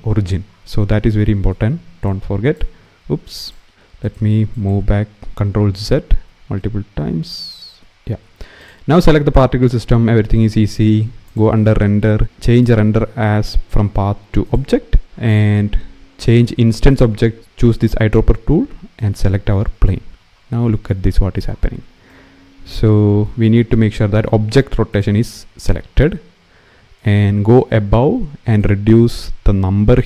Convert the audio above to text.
origin. So that is very important, don't forget. Oops, let me move back, Control Z multiple times. Yeah, now select the particle system, everything is easy. Go under render, change render as from path to object, and change instance object, choose this eyedropper tool and select our plane. Now look at this, what is happening. So we need to make sure that object rotation is selected, and go above and reduce the number